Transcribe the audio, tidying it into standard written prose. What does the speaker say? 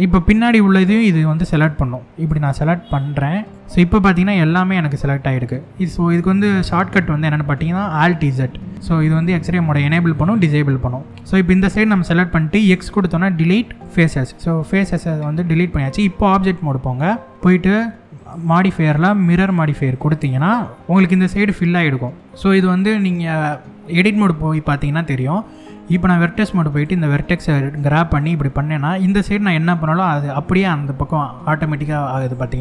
இப்போ பின்னாடி உள்ளதையும் இது வந்து செலக்ட் பண்ணும். இப்படி நான் செலக்ட் பண்ணுறேன். ஸோ இப்போ பார்த்தீங்கன்னா எல்லாமே எனக்கு செலக்ட் ஆகிருக்கு. ஸோ இதுக்கு வந்து ஷார்ட்கட் வந்து என்னென்னு பார்த்தீங்கன்னா Alt-Z. ஸோ இது வந்து எக்ஸ்ரே மோட எனேபிள் பண்ணும், டிசேபிள் பண்ணும். ஸோ இப்போ இந்த சைடு நம்ம செலக்ட் பண்ணிட்டு எக்ஸ் கொடுத்தோன்னா டிலீட் ஃபேஸஸ். ஸோ ஃபேஸஸை வந்து டிலீட் பண்ணியாச்சு. இப்போ ஆப்ஜெக்ட் மோடு போங்க, போயிட்டு மாடிஃபையரில் மிரர் மாடிஃபையர் கொடுத்தீங்கன்னா உங்களுக்கு இந்த சைடு ஃபில் ஆகிடுக்கும். ஸோ இது வந்து நீங்கள் எடிட் மோடு போய் பார்த்தீங்கன்னா தெரியும். இப்போ நான் வெர்டெக்ஸ் மோடு போயிட்டு இந்த வெர்டெக்ஸை கிராப் பண்ணி இப்படி பண்ணேன்னா இந்த சைடு நான் என்ன பண்ணாலும் அது அப்படியே அந்த பக்கம் ஆட்டோமேட்டிக்காக ஆகுது பார்த்தீங்கன்னா.